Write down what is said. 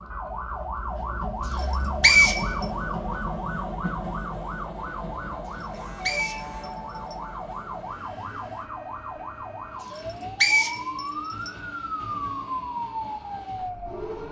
(no speech)